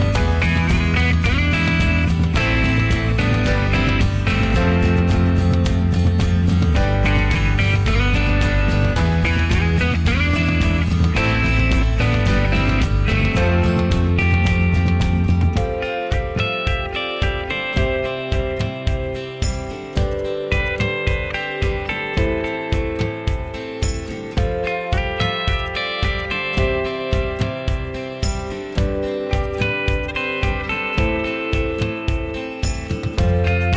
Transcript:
(no speech)